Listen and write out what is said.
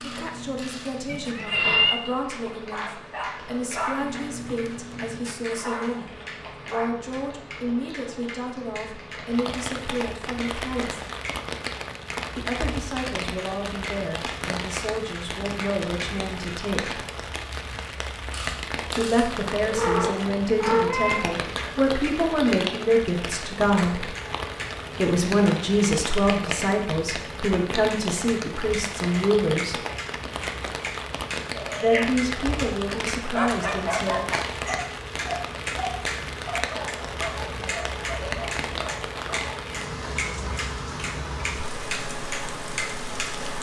He catched on his plantation a brown-looking laugh, and he sprang to his feet as he saw so many, while George immediately darted off and disappeared from the place. The other disciples were already there, and the soldiers won't know which man to take. He left the Pharisees and went into the temple, where people were making their gifts to God. It was one of Jesus' 12 disciples who had come to see the priests and rulers. Then these people will be surprised and said,